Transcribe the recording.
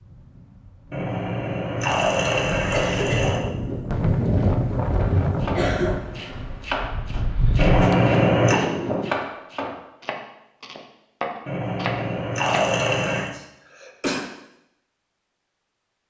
(no speech)